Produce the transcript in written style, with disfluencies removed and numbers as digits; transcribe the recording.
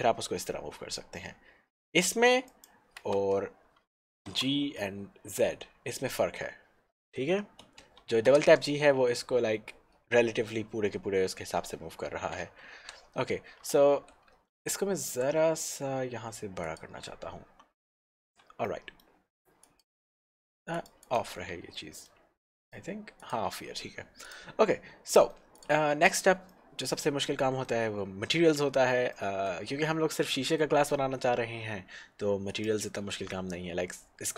फिर आप उसको इस तरह मूव कर सकते हैं इसमें। और G एंड Z इसमें फ़र्क है, ठीक है। जो डबल टैप G है वो इसको लाइक रिलेटिवली पूरे के पूरे उसके हिसाब से मूव कर रहा है। ओके सो इसको मैं ज़रा सा यहाँ से बड़ा करना चाहता हूँ। ऑलराइट, ऑफ रहे ये चीज़, आई थिंक हाँ ऑफ ही है, ठीक है। ओके सो नेक्स्ट स्टेप जो सबसे मुश्किल काम होता है वो मटेरियल्स होता है। क्योंकि हम लोग सिर्फ शीशे का ग्लास बनाना चाह रहे हैं तो मटेरियल्स इतना मुश्किल काम नहीं है। लाइक